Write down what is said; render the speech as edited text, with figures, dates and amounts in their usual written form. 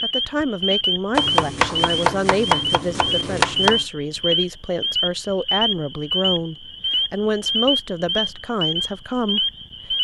At the time of making my collection, I was unable to visit the French nurseries where these plants are so admirably grown, and whence most of the best kinds have come.